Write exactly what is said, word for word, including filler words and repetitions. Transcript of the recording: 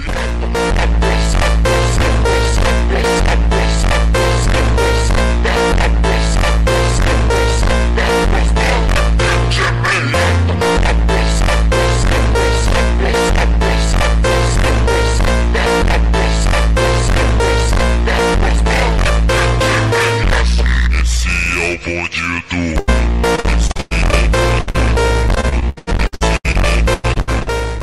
(no speech)